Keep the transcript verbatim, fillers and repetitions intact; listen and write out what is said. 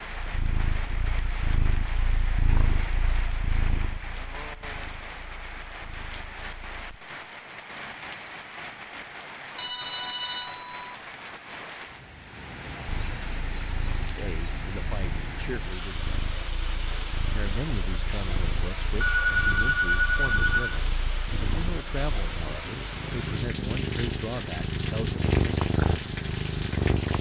There are many of these traveling brooks which, being improved, form this river. When we are traveling, however, they present one great drawback as scouts of the camping sites.